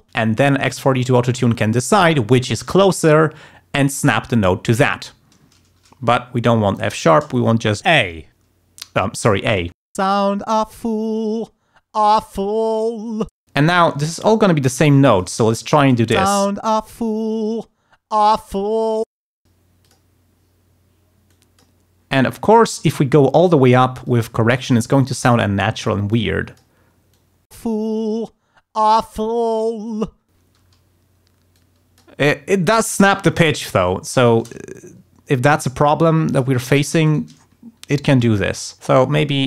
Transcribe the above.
and then X42 Autotune can decide which is closer and snap the note to that. But we don't want F sharp, we want just A. A. Sound awful, awful. And now this is all going to be the same note, so let's try and do this. Sound awful, awful. And of course, if we go all the way up with correction, it's going to sound unnatural and weird. Awful, awful. It does snap the pitch though, so if that's a problem that we're facing, it can do this. So maybe